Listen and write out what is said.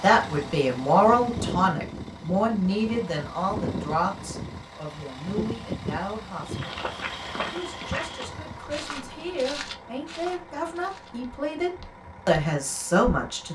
That would be a moral tonic, more needed than all the draughts of your newly endowed hospitals. There's just as good prisons here, ain't there, Governor? He pleaded. There has so much to